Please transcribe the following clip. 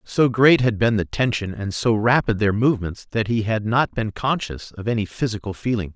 So great had been the tension and so rapid their movements that he had not been conscious of any physical feeling.